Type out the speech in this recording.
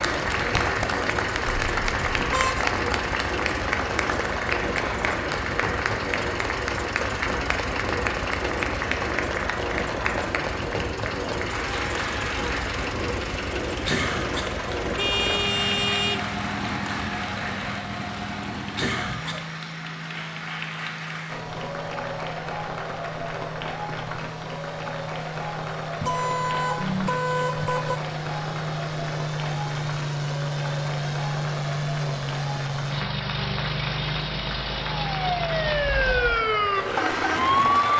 (no speech)